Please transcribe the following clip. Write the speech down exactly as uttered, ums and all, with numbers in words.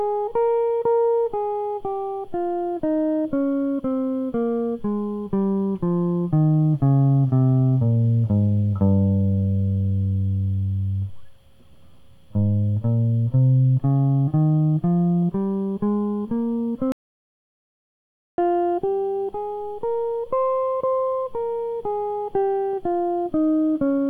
(no speech)